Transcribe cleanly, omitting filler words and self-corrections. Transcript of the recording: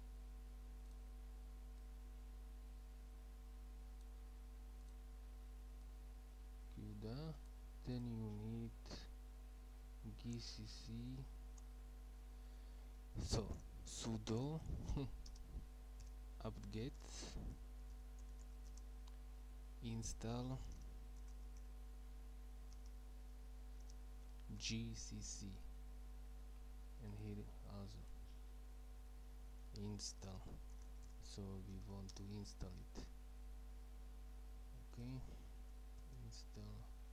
كده. تاني يونيت GCC sudo apt-get install GCC, and here also install, so we want to install it. Okay, install